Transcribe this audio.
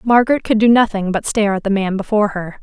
Margaret could do nothing but stare at the man before her.